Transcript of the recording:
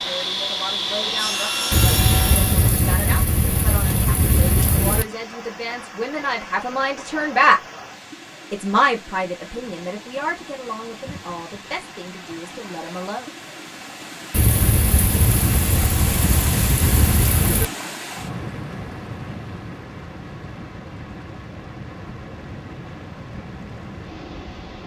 Make a lot of low down rough. Got it out. Cut on a tap the water's edge with advanced women, I'd have a mind to turn back. It's my private opinion that if we are to get along with them at all, the best thing to do is to let them alone.